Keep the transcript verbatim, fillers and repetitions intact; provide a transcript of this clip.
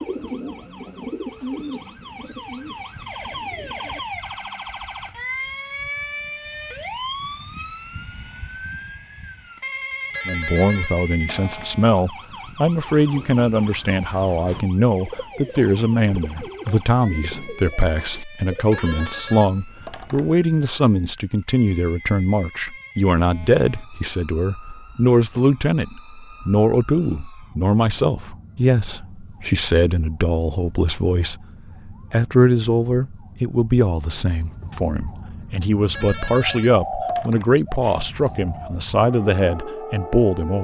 When born without any sense of smell, I'm afraid you cannot understand how I can know that there is a man there. The Tommies, their packs, and accoutrements slung, were waiting the summons to continue their return march. "You are not dead," he said to her, "nor is the lieutenant, nor Ottoo, nor myself." "Yes," she said in a dull, hopeless voice. "After it is over, it will be all the same." For him, and he was but partially up when a great paw struck him on the side of the head and bowled him over.